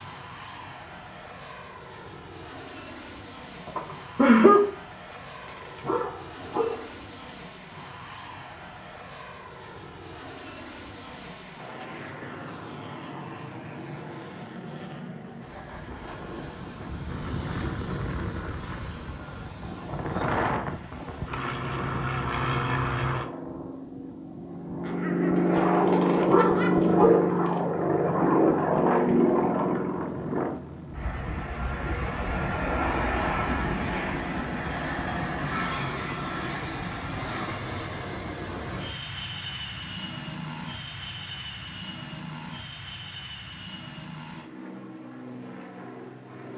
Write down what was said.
(no speech)